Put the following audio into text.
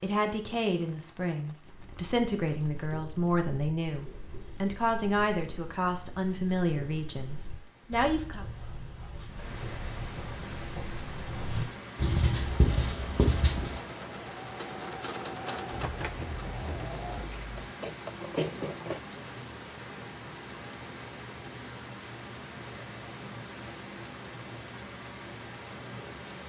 It had decayed in the spring, disintegrating the girls more than they knew, and causing either to accost unfamiliar regions. Now you've come.